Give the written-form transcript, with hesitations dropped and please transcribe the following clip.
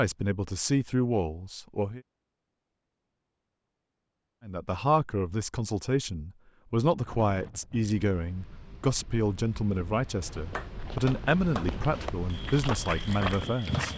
I've been able to see through walls or hear, and that the Harker of this consultation was not the quiet, easygoing, gossipy old gentleman of Wrychester, but an eminently practical and businesslike man of affairs.